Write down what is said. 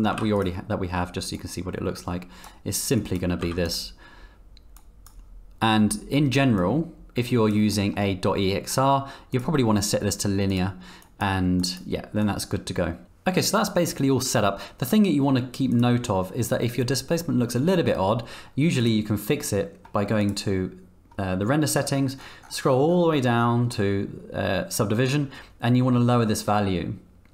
that we have, just so you can see what it looks like, is simply going to be this. And in general, if you're using a .exr, you probably want to set this to linear, and yeah, then that's good to go. Okay, so that's basically all set up. The thing that you want to keep note of is that if your displacement looks a little bit odd, usually you can fix it by going to the render settings, scroll all the way down to subdivision, and you want to lower this value.